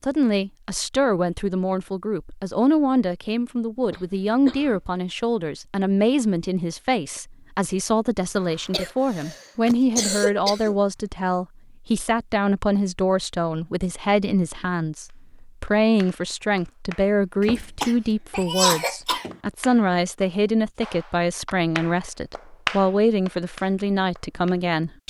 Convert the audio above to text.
Suddenly, a stir went through the mournful group as Onawandah came from the wood with a young deer upon his shoulders and amazement in his face as he saw the desolation before him. When he had heard all there was to tell, he sat down upon his doorstone with his head in his hands, praying for strength to bear a grief too deep for words. At sunrise, they hid in a thicket by a spring and rested, while waiting for the friendly night to come again.